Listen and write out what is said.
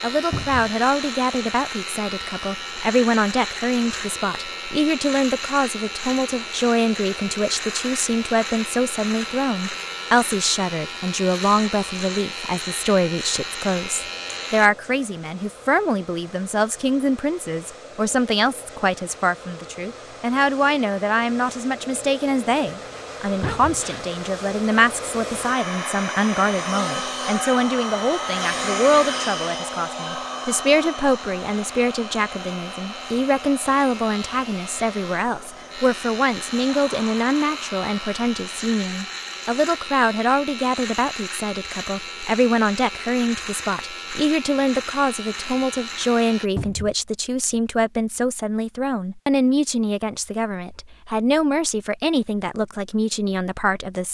A little crowd had already gathered about the excited couple, everyone on deck hurrying to the spot, eager to learn the cause of the tumult of joy and grief into which the two seemed to have been so suddenly thrown. Elsie shuddered and drew a long breath of relief as the story reached its close. There are crazy men who firmly believe themselves kings and princes, or something else quite as far from the truth, and how do I know that I am not as much mistaken as they? I'm in constant danger of letting the mask slip aside in some unguarded moment, and so undoing the whole thing after the world of trouble it has cost me. The spirit of popery and the spirit of Jacobinism, irreconcilable antagonists everywhere else, were for once mingled in an unnatural and portentous union. A little crowd had already gathered about the excited couple, everyone on deck hurrying to the spot, eager to learn the cause of the tumult of joy and grief into which the two seemed to have been so suddenly thrown. And in mutiny against the government had no mercy for anything that looked like mutiny on the part of the